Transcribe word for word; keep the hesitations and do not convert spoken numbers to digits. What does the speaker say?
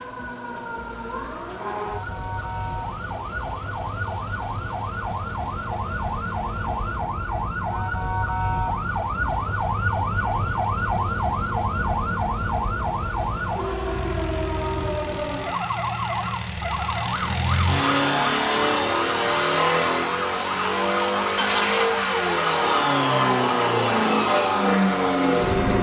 (no speech)